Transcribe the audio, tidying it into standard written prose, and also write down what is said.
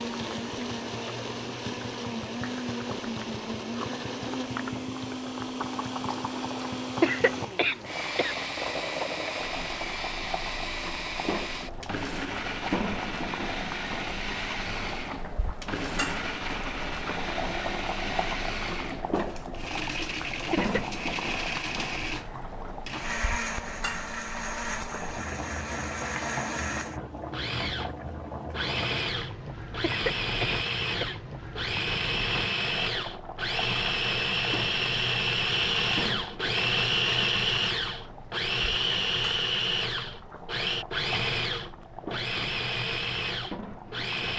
(no speech)